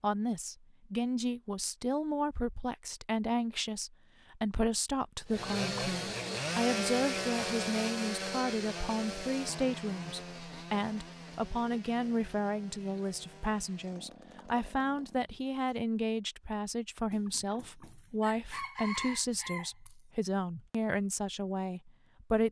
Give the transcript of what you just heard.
On this, Genji was still more perplexed and anxious, and put a stop to the colloquy. I observed that his name was carted upon 3 staterooms, and, upon again referring to the list of passengers, I found that he had engaged passage for himself, wife, and 2 sisters, his own, here in such a way, but it